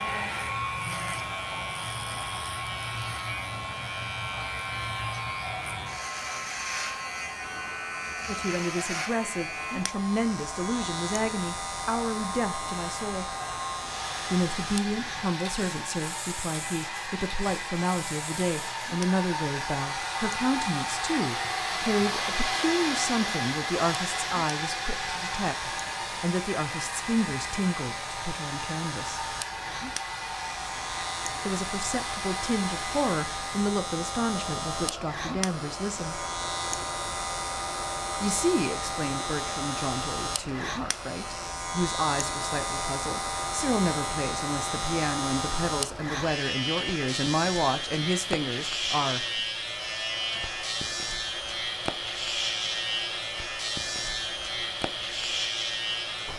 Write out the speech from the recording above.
Tattooed under this aggressive and tremendous delusion was agony, hourly death to my soul. "Your most obedient, humble servant, sir," replied he, with the polite formality of the day, and another grave bow. Her countenance, too, carried a peculiar something that the artist's eye was quick to detect, and that the artist's fingers tingled to put on canvas. There was a perceptible tinge of horror in the look of astonishment with which Dr. Danvers listened. "You see," explained Bertram jauntily to Arkwright, whose eyes were slightly puzzled, "Cyril never plays unless the piano and the pedals and the weather and your ears and my watch and his fingers are..."